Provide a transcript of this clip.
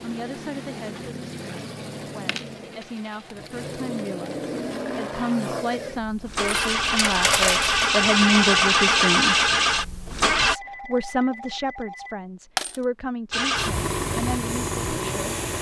On the other side of the hedge was when, as he now for the first time realized, had come the slight sounds of voices and laughter that had mingled with his dreams. Were some of the shepherd's friends who were coming to meet him, and underneath the picture